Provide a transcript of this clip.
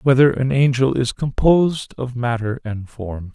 whether an angel is composed of matter and form.